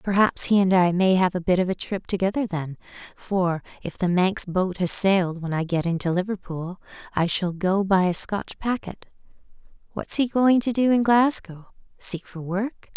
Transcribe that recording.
Perhaps he and I may have a bit of a trip together then, for if the Manx boat has sailed when I get into Liverpool, I shall go by a Scotch packet. What's he going to do in Glasgow? Seek for work?